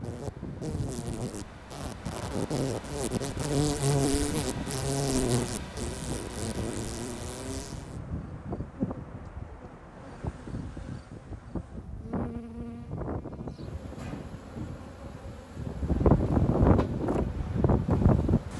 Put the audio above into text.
(no speech)